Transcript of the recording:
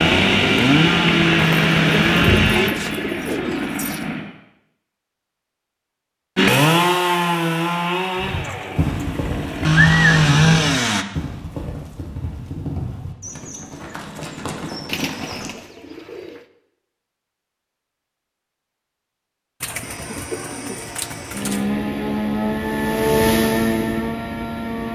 (no speech)